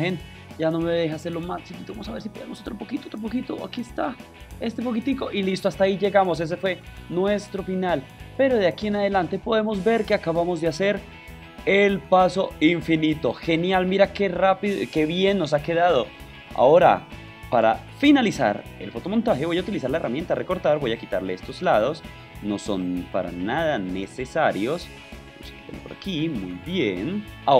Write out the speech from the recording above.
Ya no me deja hacerlo más chiquito. Vamos a ver si podemos otro poquito. Aquí está, este poquitico y listo, hasta ahí llegamos. Ese fue nuestro final. Pero de aquí en adelante podemos ver que acabamos de hacer el paso infinito. Genial, mira qué rápido, qué bien nos ha quedado. Ahora, para finalizar el fotomontaje voy a utilizar la herramienta recortar. Voy a quitarle estos lados, no son para nada necesarios. Vamos a quitarlo por aquí, muy bien. Ahora